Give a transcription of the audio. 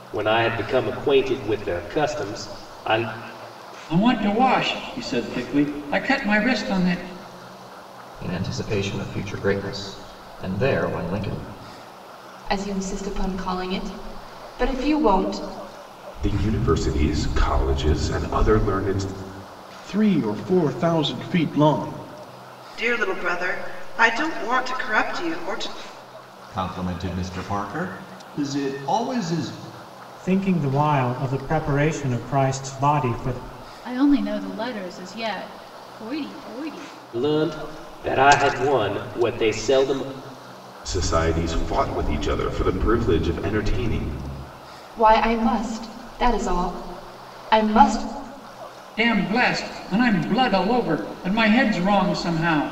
When I had become acquainted with their customs, I want to wash, he said thickly. I cut my wrist on that. In anticipation of future greatness. And there went Lincoln. As you insist upon calling it. But if you won't... The universities, colleges, and other learned... 3,000 or 4,000 feet long. Dear little brother, I don't want to corrupt you or to... Complimented Mr. Parker. Is it always as... Thinking the while of the preparation of Christ's body for the... I only know the letters as yet. Hoity, hoity. Learned that I had won what they seldom... Societies fought with each other for the privilege of entertaining. Why, I must. That is all. I must... Damn blessed, and I'm blood all over, and my head's wrong somehow.